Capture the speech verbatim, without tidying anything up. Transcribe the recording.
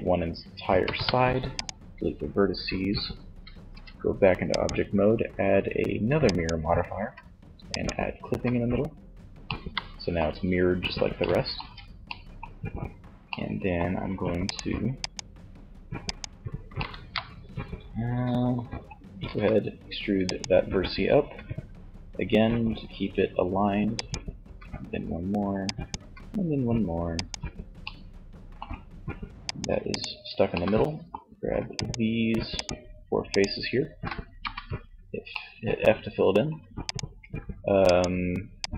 one entire side, delete the vertices, go back into object mode, add another mirror modifier, and add clipping in the middle. So now it's mirrored just like the rest. And then I'm going to uh, go ahead, extrude that vertice up again to keep it aligned. And then one more, and then one more. That is stuck in the middle. Grab these four faces here. Hit F to fill it in. Um,